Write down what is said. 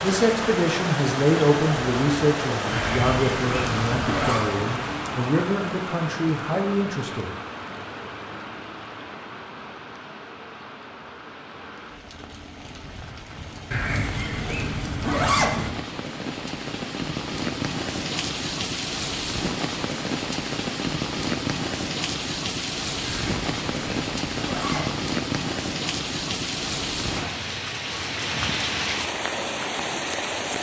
This expedition has laid open to the researcher, geographer, and antiquarian a river and a country highly interesting.